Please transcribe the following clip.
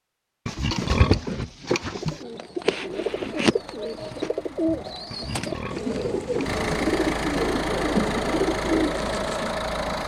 (no speech)